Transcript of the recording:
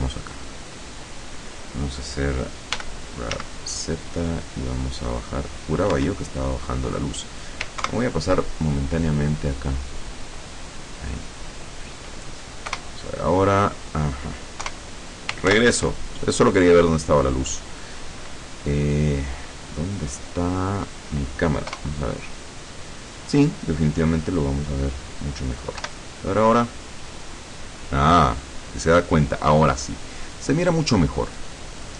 vamos acá, vamos a hacer grab Z y vamos a bajar. Juraba yo que estaba bajando la luz. Voy a pasar momentáneamente acá. Ahí. Ahora, regreso. Yo solo quería ver dónde estaba la luz. ¿Dónde está mi cámara? Vamos a ver. Sí, definitivamente lo vamos a ver mucho mejor. A ver ahora. Si se da cuenta, ahora sí. Se mira mucho mejor.